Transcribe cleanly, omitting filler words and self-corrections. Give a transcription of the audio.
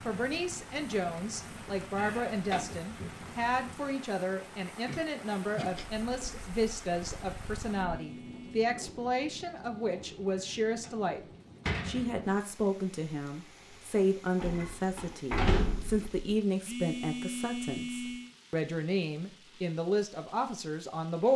For Bernice and Jones, like Barbara and Destin, had for each other an infinite number of endless vistas of personality, the exploration of which was sheerest delight. She had not spoken to him, save under necessity, since the evening spent at the Suttons. Read your name in the list of officers on the board.